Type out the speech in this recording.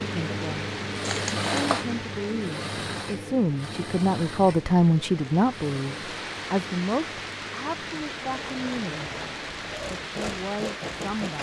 Assumed she could not recall the time when she did not believe, as the most absolute fact in the universe, that she was somebody.